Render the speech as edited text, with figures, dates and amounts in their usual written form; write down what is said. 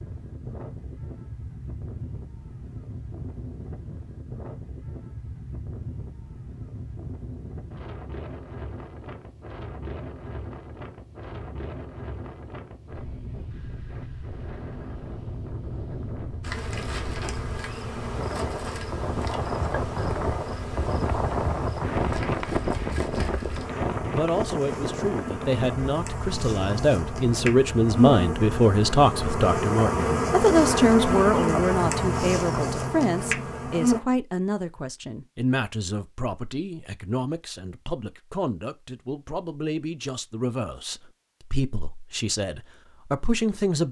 But also it was true that they had not crystallized out in Sir Richmond's mind before his talks with Dr. Norton. Whether those terms were or were not too favorable to France is quite another question. In matters of property, economics, and public conduct, it will probably be just the reverse. People, she said, are pushing things